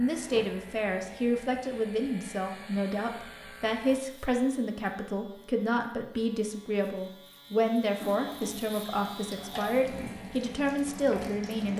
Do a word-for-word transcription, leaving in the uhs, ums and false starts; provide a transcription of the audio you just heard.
In this state of affairs, he reflected within himself, no doubt, that his presence in the capital could not but be disagreeable. When, therefore, his term of office expired, he determined still to remain in the